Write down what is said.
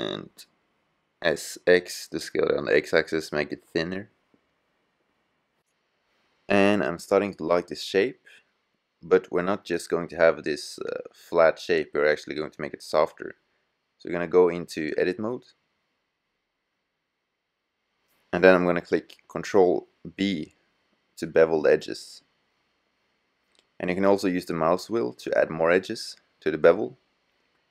and SX, the scale on the x-axis, make it thinner. And I'm starting to like this shape, but we're not just going to have this flat shape, we're actually going to make it softer. So we're going to go into edit mode, and then I'm going to click Ctrl B to bevel the edges. And you can also use the mouse wheel to add more edges to the bevel.